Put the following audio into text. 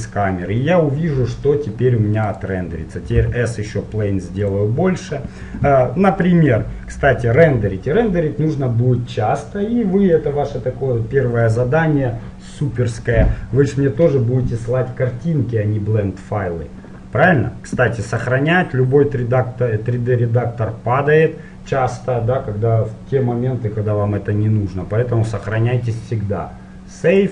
с камеры. И я увижу, что теперь у меня отрендерится. Теперь S еще plane сделаю больше. Например, кстати, рендерить. И рендерить нужно будет часто. И вы, это ваше такое первое задание суперское. Вы же мне тоже будете слать картинки, а не blend файлы. Правильно? Кстати, сохранять. Любой 3D редактор падает часто, да, когда в те моменты, когда вам это не нужно. Поэтому сохраняйтесь всегда. Save.